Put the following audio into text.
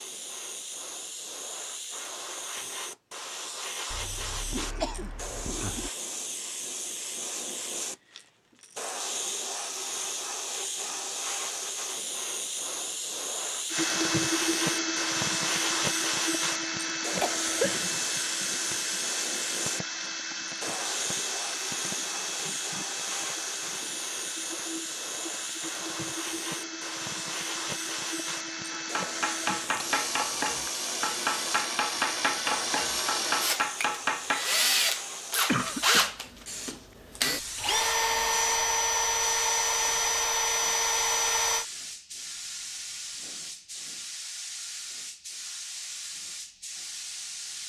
(no speech)